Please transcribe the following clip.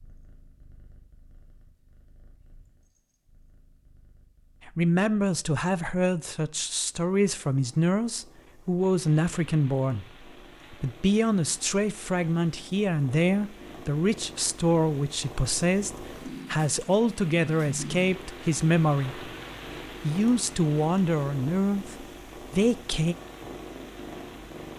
remembers to have heard such stories from his nurse, who was an African-born. But beyond a stray fragment here and there, the rich store which she possessed has altogether escaped his memory. He used to wander on earth, vacate